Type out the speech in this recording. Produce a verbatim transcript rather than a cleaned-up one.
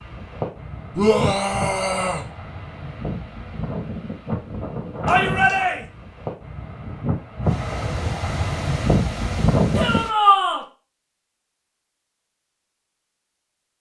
Are you ready? Kill 'em all!